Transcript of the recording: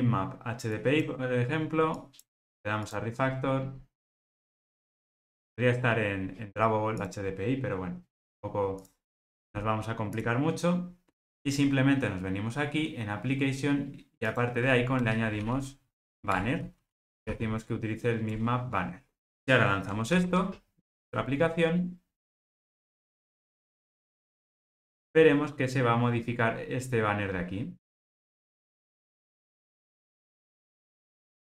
map HDPI, por ejemplo, le damos a refactor. Podría estar en Dravable HDPI, pero bueno, tampoco nos vamos a complicar mucho. Y simplemente nos venimos aquí en Application y aparte de Icon le añadimos Banner. Decimos que utilice el Mipmap Banner. Y ahora lanzamos esto, la aplicación. Veremos que se va a modificar este banner de aquí.